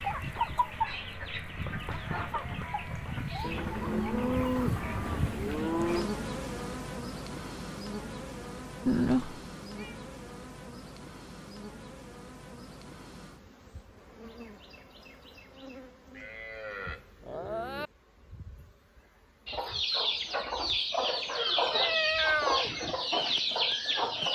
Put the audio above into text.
No.